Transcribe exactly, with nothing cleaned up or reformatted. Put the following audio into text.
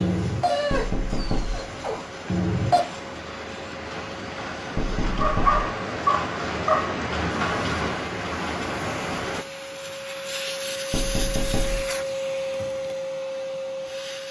(no speech)